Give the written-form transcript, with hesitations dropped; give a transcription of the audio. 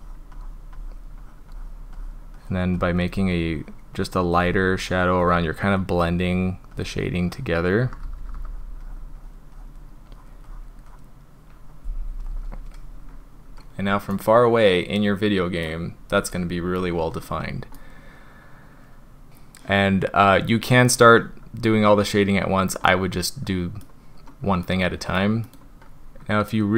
And then by making just a lighter shadow around, you're kind of blending the shading together. And now from far away in your video game, that's going to be really well defined. And you can start doing all the shading at once. I would just do one thing at a time. Now if you